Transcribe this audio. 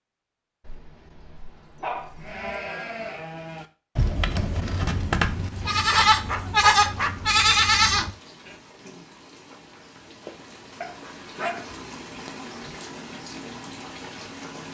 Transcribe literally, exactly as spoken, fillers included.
(no speech)